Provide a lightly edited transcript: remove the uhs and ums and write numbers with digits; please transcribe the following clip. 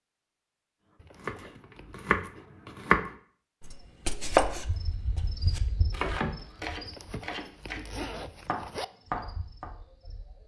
(no speech)